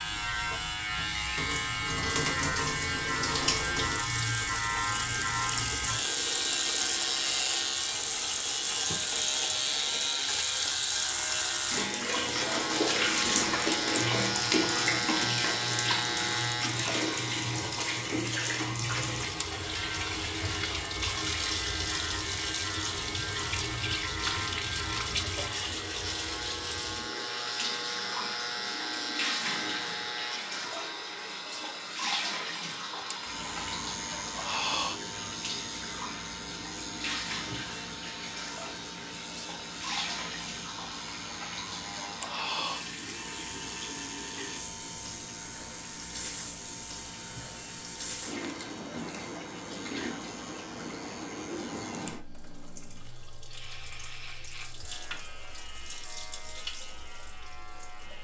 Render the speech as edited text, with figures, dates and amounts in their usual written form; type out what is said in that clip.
(no speech)